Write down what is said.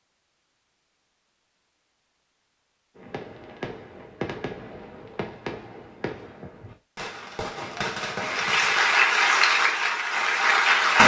(no speech)